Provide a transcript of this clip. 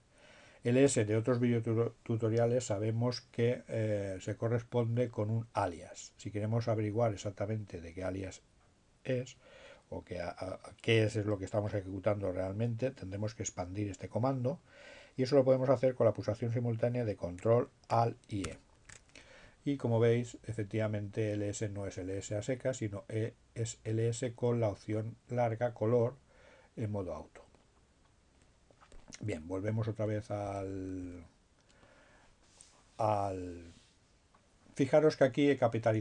ls de otros videotutoriales sabemos que se corresponde con un alias. Si queremos averiguar exactamente de qué alias es o qué es lo que estamos ejecutando realmente, tendremos que expandir este comando, y eso lo podemos hacer con la pulsación simultánea de control alt y E. Y como veis, efectivamente ls no es ls a secas, sino es ls con la opción larga color en modo auto. Bien, volvemos otra vez fijaros que aquí he capitalizado